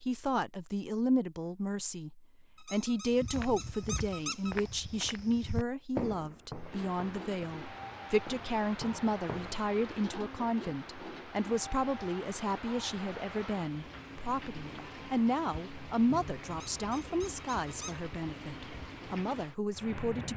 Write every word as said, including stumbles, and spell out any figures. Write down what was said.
he thought of the illimitable Mercy, and he dared to hope for the day in which he should meet her he loved beyond the veil. Victor Carrington's mother retired into a convent, and was probably as happy as she had ever been. Property, and now a mother drops down from the skies for her benefit. A mother who is reported to